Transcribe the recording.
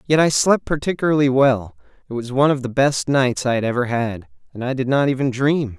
Yet I slept particularly well. It was one of the best nights I had ever had, and I did not even dream.